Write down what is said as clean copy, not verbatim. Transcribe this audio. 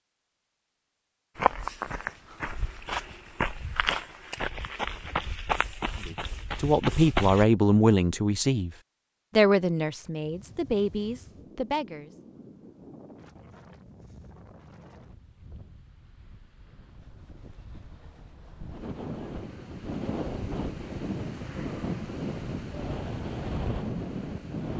To what the people are able and willing to receive. There were the nursemaids, the babies, the beggars.